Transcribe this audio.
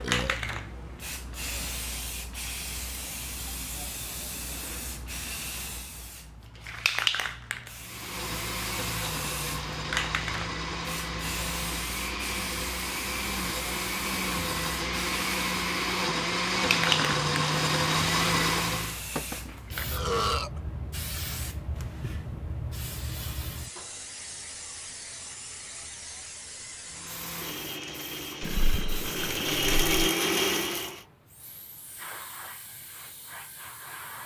(no speech)